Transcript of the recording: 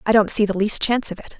I don't see the least chance of it.